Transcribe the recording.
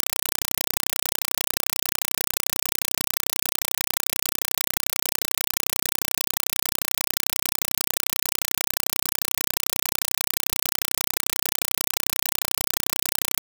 (no speech)